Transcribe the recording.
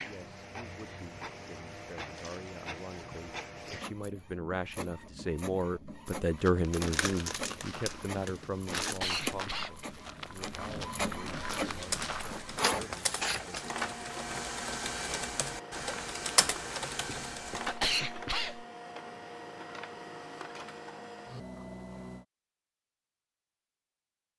Yes, you would be getting very sorry, ironically. She might have been rash enough to say more, but that Durham intervened. He kept the matter from me as long as possible.